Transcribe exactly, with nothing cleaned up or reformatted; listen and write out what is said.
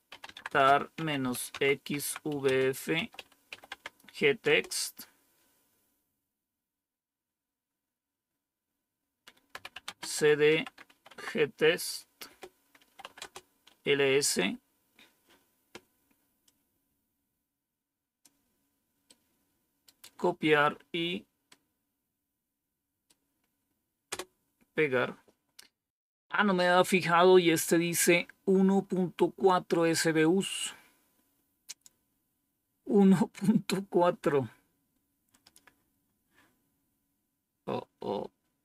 tar menos xvf gettext cd gettest ls copiar y pegar. Ah, no me había fijado y este dice uno punto cuatro S B Us. uno punto cuatro. Oh, oh.